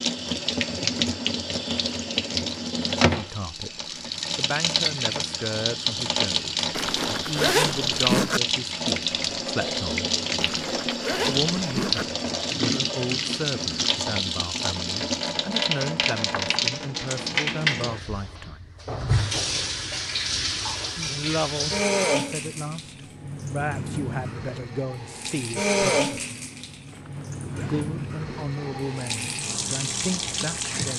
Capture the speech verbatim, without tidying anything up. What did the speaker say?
carpet. The banker never stirred from his doze. Even the dog at his feet slept on. The woman who touched was an old servant of the Dunbar family, and had known Clement Austin in Percival Dunbar's lifetime. Lovell, he said at last, perhaps you had better go and see it. Good and honourable man, and I think that